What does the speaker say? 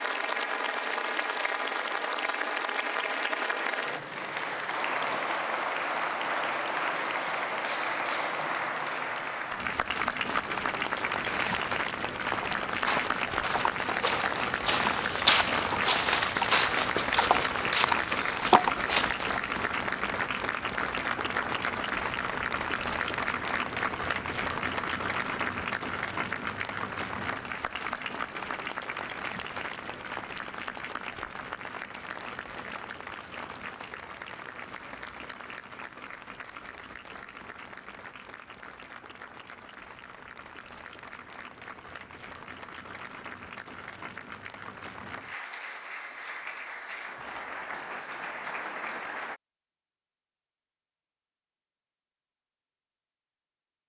(no speech)